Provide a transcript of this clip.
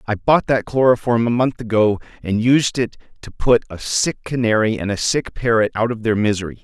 I bought that chloroform a month ago and used it to put a sick canary and a sick parrot out of their misery.